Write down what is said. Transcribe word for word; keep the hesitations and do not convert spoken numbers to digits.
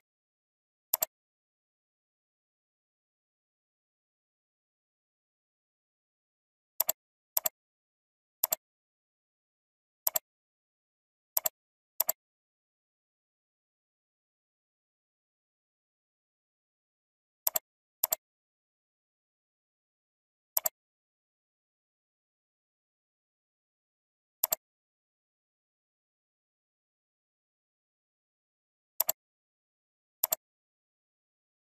(no speech)